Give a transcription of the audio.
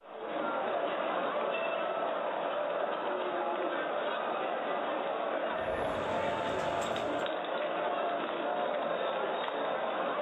(no speech)